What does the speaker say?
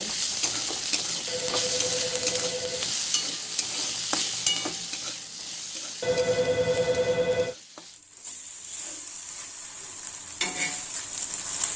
(no speech)